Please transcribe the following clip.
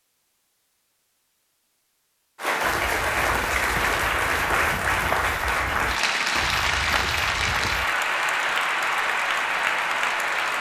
(no speech)